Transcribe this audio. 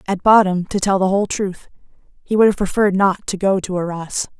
At bottom, to tell the whole truth, he would have preferred not to go to Arras.